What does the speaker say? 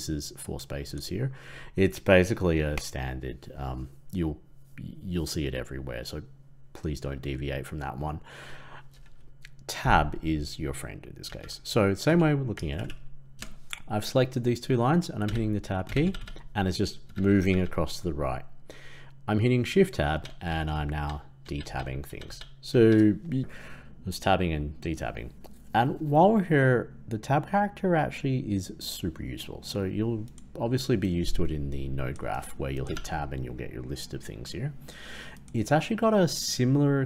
4 spaces here. It's basically a standard. You'll see it everywhere, so please don't deviate from that one. Tab is your friend in this case. So same way we're looking at it. I've selected these 2 lines and I'm hitting the tab key and it's just moving across to the right. I'm hitting Shift Tab and I'm now detabbing things. So just tabbing and detabbing. And while we're here, the tab character actually is super useful. So you'll obviously be used to it in the node graph where you'll hit tab and you'll get your list of things here. It's actually got a similar